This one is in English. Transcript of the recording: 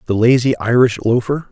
The lazy Irish loafer?